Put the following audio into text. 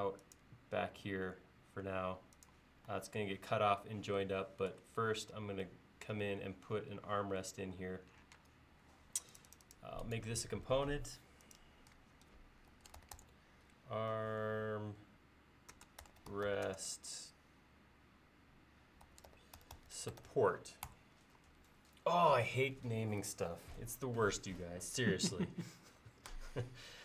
back here for now. It's going to get cut off and joined up, but first I'm going to come in and put an armrest in here. I'll make this a component. Armrest support. Oh, I hate naming stuff. It's the worst, you guys. Seriously.